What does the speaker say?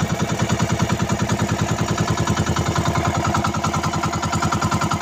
(no speech)